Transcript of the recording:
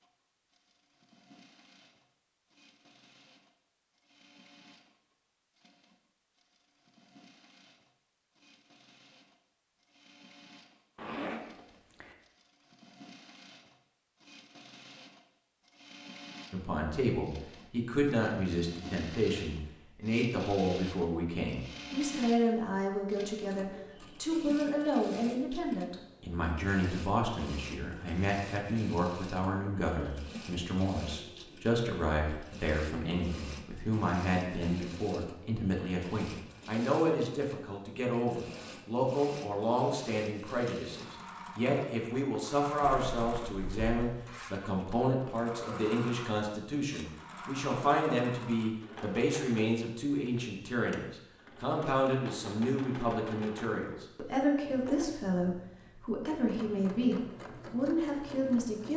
Upon table, he could not resist the temptation, and ate the whole before we came. Miss Clare and I will go together, 2 women alone and independent. In my journey to Boston this year, I met at New York with our new governor, Mr. Morris, just arrived there from England, with whom I had been before intimately acquainted. I know it is difficult to get over local or long-standing prejudices. Yet, if we will suffer ourselves to examine the component parts of the English Constitution, we shall find them to be the base remains of 2 ancient tyrannies, compounded with some new republican materials. Whoever killed this fellow, whoever he may be, wouldn't have killed Mr.